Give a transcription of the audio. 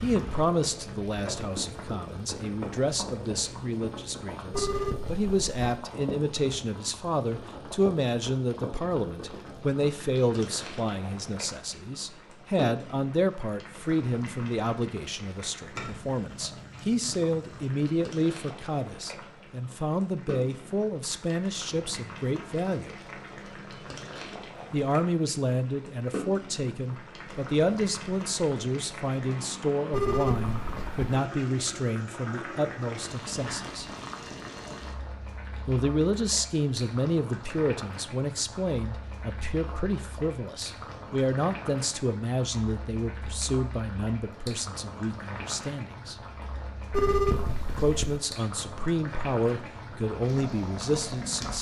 He had promised the last House of Commons a redress of this religious grievance, but he was apt, in imitation of his father, to imagine that the Parliament, when they failed of supplying his necessities, had, on their part, freed him from the obligation of a strict performance. He sailed immediately for Cadiz, and found the bay full of Spanish ships of great value. The army was landed and a fort taken, but the undisciplined soldiers, finding store of wine, could not be restrained from the utmost excesses. Though the religious schemes of many of the Puritans, when explained, appear pretty frivolous, we are not thence to imagine that they were pursued by none but persons of weak understandings. Encroachments on supreme power could only be resisted successfully